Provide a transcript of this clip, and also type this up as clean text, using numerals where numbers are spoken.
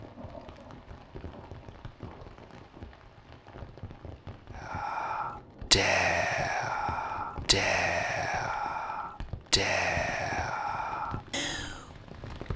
(no speech)